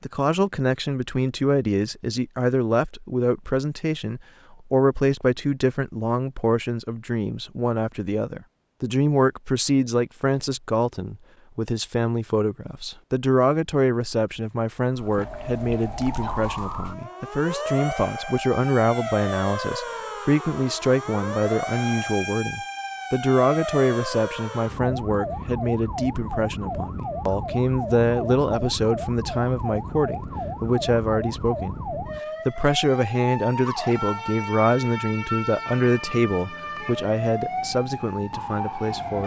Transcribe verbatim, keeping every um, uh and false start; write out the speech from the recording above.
The causal connection between two ideas is either left without presentation or replaced by two different long portions of dreams, one after the other. The dream work proceeds like Francis Galton with his family photographs. The derogatory reception of my friend's work had made a deep impression upon me. The first dream thoughts, which are unraveled by analysis, frequently strike one by their unusual wording. The derogatory reception of my friend's work had made a deep impression upon me. All came the little episode from the time of my courting, of which I have already spoken. The pressure of a hand under the table gave rise in the dream to the under the table, which I had subsequently to find a place for